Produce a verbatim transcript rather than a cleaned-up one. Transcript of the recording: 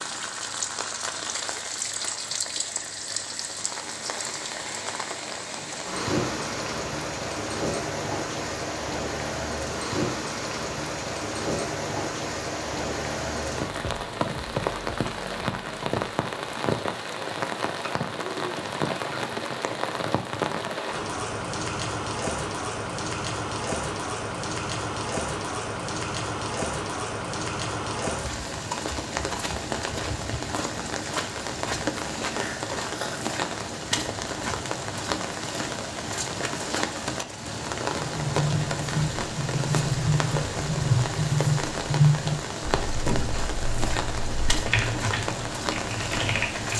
(no speech)